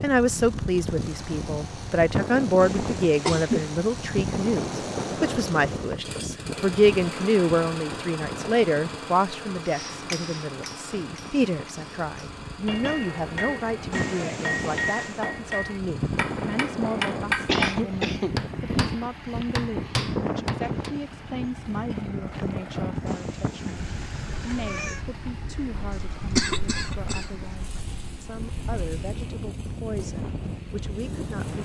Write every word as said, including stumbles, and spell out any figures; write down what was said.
and I was so pleased with these people that I took on board with the gig one of their little tree canoes, which was my foolishness, for gig and canoe were only three nights later washed from the decks into the middle of the sea. "Peters," I cried, "you know you have no right to be doing things like that without consulting me." Man is more robust than woman, but he's not longer lived, which exactly explains my view of the nature of their attachment. Nay, it would be too hard a comment if it were otherwise. Some other vegetable poison, which we could not